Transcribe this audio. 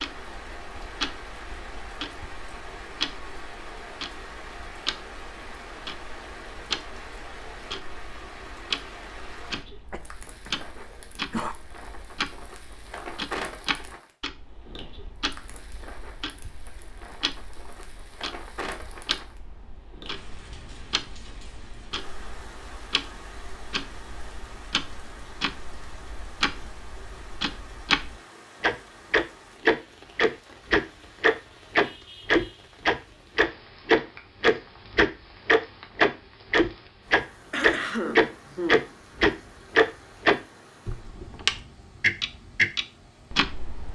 (no speech)